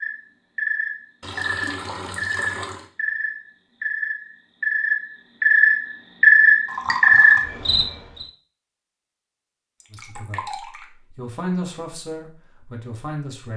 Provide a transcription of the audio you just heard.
You'll find this rough, sir, but you'll find this rare.